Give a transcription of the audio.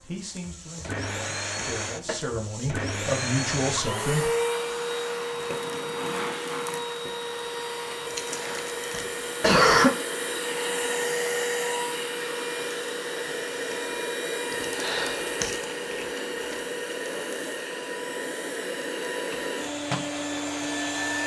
He seems to have a ceremony of mutual soaking.